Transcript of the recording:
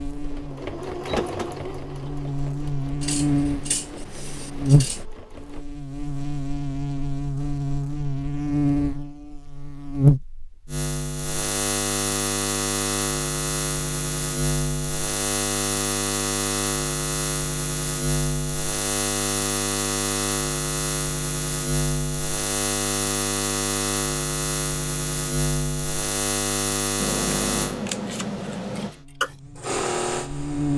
(no speech)